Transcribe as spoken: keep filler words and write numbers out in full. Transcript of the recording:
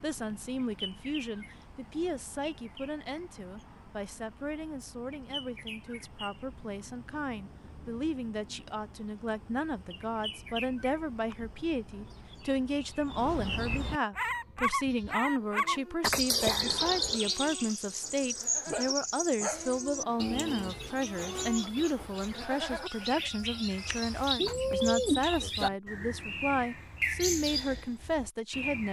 This unseemly confusion, Hippia's psyche put an end to by separating and sorting everything to its proper place and kind, believing that she ought to neglect none of the gods, but endeavor by her piety to engage them all in her behalf. Proceeding onward, she perceived that besides the apartments of state, there were others filled with all manner of treasures and beautiful and precious productions of nature and art. Was not satisfied with this reply, soon made her confess that she had never